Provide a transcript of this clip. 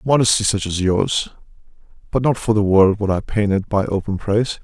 modesty such as yours, but not for the world what I painted by open praise.